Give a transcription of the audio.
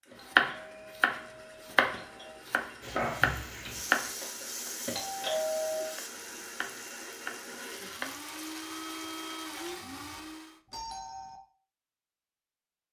(no speech)